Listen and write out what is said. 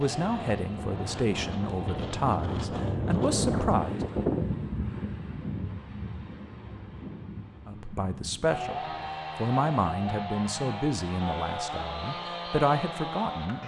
was now heading for the station over the ties and was surprised by the special, for my mind had been so busy in the last hour that I had forgotten